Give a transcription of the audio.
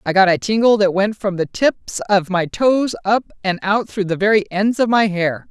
I got a tingle that went from the tips of my toes up and out through the very ends of my hair.